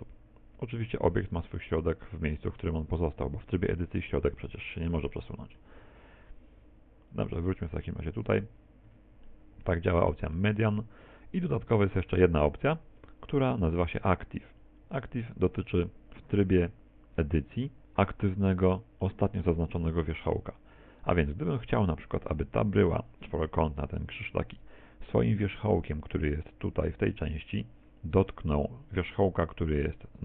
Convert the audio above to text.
Oczywiście obiekt ma swój środek w miejscu, w którym on pozostał, bo w trybie edycji środek przecież się nie może przesunąć. Dobrze, wróćmy w takim razie tutaj. Tak działa opcja median i dodatkowo jest jeszcze jedna opcja, która nazywa się active. Active dotyczy w trybie edycji aktywnego, ostatnio zaznaczonego wierzchołka. A więc gdybym chciał na przykład, aby ta bryła czworokątna, ten krzyż taki, swoim wierzchołkiem, który jest tutaj w tej części, dotknął wierzchołka, który jest